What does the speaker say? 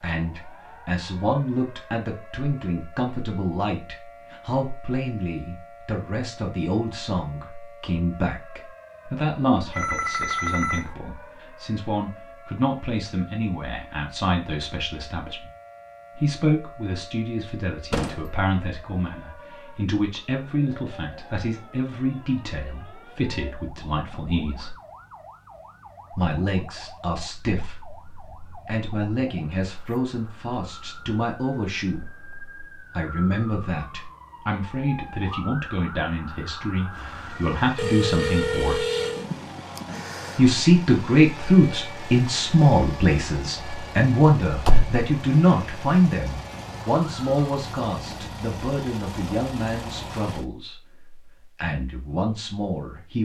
And as one looked at the twinkling, comfortable light, how plainly the rest of the old song came back. That last hypothesis was unthinkable, since one could not place them anywhere outside those special establishments. He spoke with a studious fidelity to a parenthetical manner, into which every little fact, that is, every detail, fitted with delightful ease. My legs are stiff, and my legging has frozen fast to my overshoe. I remember that. I'm afraid that if you want to go down into history, you will have to do something worse. You see the great truths in small places, and wonder that you do not find them. Once more was cast the burden of the young man's troubles, and once more he